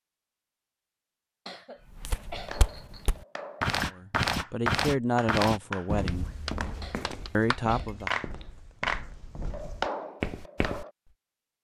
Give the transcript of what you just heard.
But he cared not at all for a wedding. Very top of the